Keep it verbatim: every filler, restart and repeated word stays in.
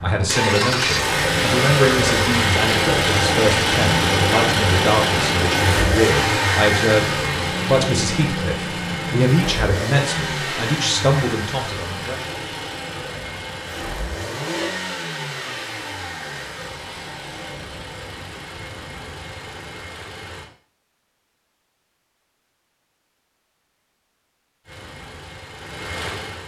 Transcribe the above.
I had a similar notion, remembering Missus Dean's anecdote of his first attempt at the lightning in the darkness in which he had walked. I observed, but Missus Heathcliff, we have each had a commencement, and each stumbled and tottered on the threshold.